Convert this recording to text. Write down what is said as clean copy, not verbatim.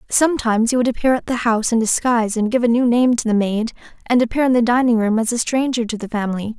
Sometimes he would appear at the house in disguise and give a new name to the maid, and appear in the dining room as a stranger to the family.